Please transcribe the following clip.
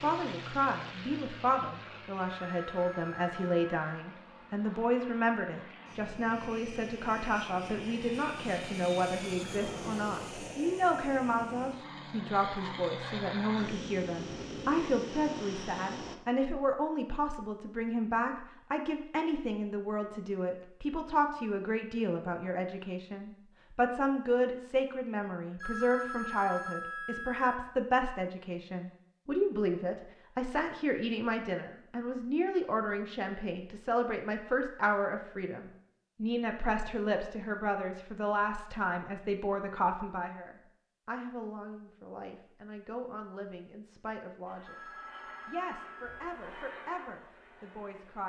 "Father will cry. Be with father," Elisha had told them as he lay dying, and the boys remembered it. Just now Kolis said to Kartashov that we did not care to know whether he exists or not. "You know, Karamazov," he dropped his voice so that no one could hear them, "I feel dreadfully sad, and if it were only possible to bring him back, I'd give anything in the world to do it. People talk to you a great deal about your education, but some good, sacred memory, preserved from childhood, is perhaps the best education. Would you believe it? I sat here eating my dinner, and was nearly ordering champagne to celebrate my first hour of freedom." Nina pressed her lips to her brother's for the last time as they bore the coffin by her. "I have a longing for life, and I go on living in spite of logic." "Yes, forever, forever!" the boys cried.